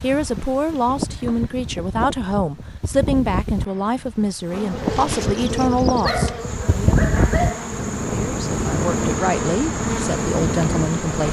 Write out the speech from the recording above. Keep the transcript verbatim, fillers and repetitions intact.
Here is a poor, lost human creature without a home, slipping back into a life of misery and possibly eternal loss. If I worked it rightly, said the old gentleman complacently.